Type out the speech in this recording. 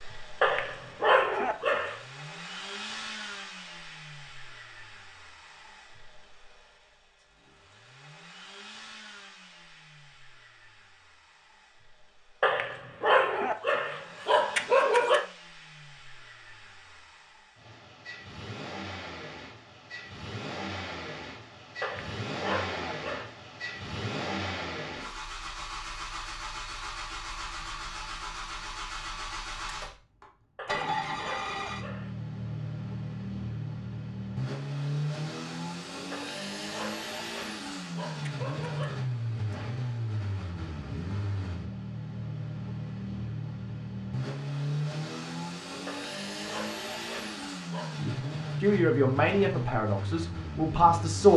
Failure of your many upper paradoxes will pass the sword